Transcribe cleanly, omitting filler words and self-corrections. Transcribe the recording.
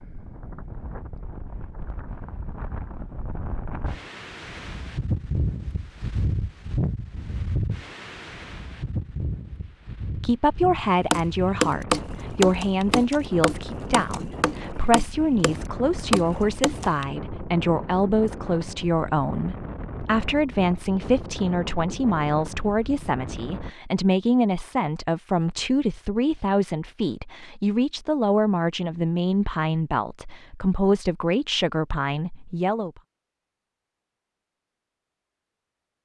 Keep up your head and your heart. Your hands and your heels keep down. Press your knees close to your horse's side and your elbows close to your own. After advancing 15 or 20 miles toward Yosemite and making an ascent of from 2,000 to 3,000 feet, you reach the lower margin of the main pine belt, composed of great sugar pine, yellow pine,